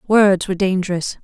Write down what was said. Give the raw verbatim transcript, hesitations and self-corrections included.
Words were dangerous.